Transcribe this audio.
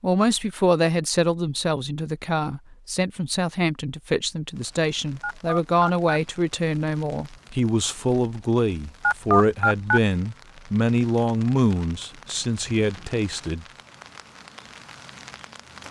Almost before they had settled themselves into the car, sent from Southampton to fetch them to the station, they were gone away to return no more. He was full of glee, for it had been many long moons since he had tasted